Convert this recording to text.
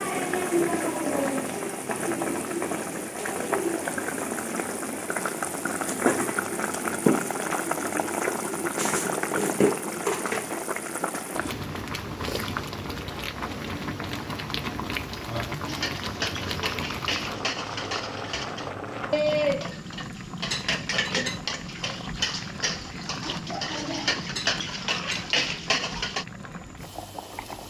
(no speech)